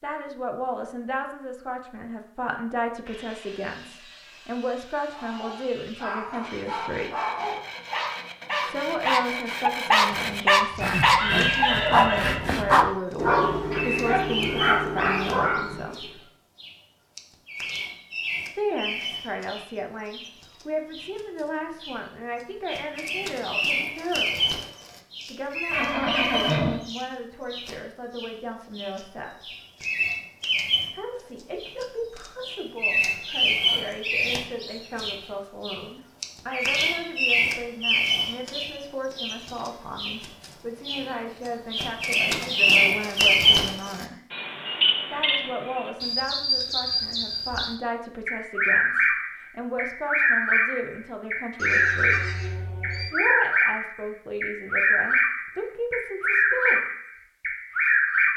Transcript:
That is what Wallace and thousands of Scotchmen have fought and died to protest against, and what Scotchmen will do until their country is free. Several arrows have struck its owner in Jamestown, and they cannot permanently acquire a little, his horse being protected by New York himself. There, cried Elsie at length. We have received the last one, and I think I understand it all pretty thoroughly. The governor and one of the torchbearers led the way down some narrow steps. Elsie, it can't be possible, cried Jerry, the instant they found themselves alone. I have never heard of you as a brave knight, and if this misfortune must fall upon me, would seem that I should have been captured by Caesar when I was in honor. That is what Wallace and thousands of Scotchmen have fought and died to protest against, and what Scotchmen will do until their country is free. What? Asked both ladies in the breath. Don't keep us in suspense.